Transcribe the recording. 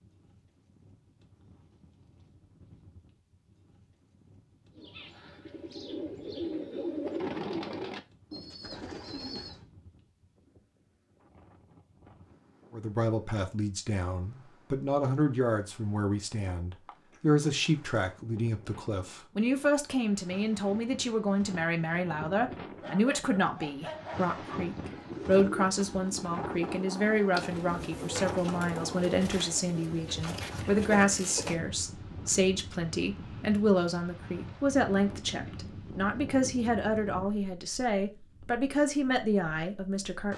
Where the bridle path leads down, but not 100 yards from where we stand, there is a sheep track leading up the cliff. When you first came to me and told me that you were going to marry Mary Lowther, I knew it could not be. Rock Creek. Road crosses one small creek and is very rough and rocky for several miles when it enters a sandy region, where the grass is scarce, sage plenty, and willows on the creek. Was at length checked, not because he had uttered all he had to say, but because he met the eye of Mr. Cartwright.